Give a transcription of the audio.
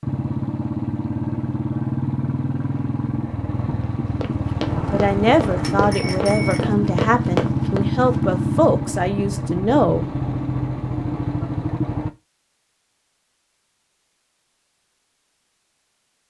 But I never thought it would ever come to happen in help of folks I used to know.